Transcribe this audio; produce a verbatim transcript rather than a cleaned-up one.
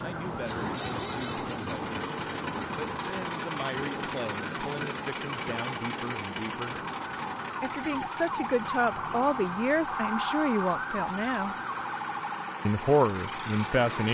I knew better than to but then the miry clay, pulling its victims down deeper and deeper. After being such a good child all the years, I am sure you won't fail now. In horror, in fascination.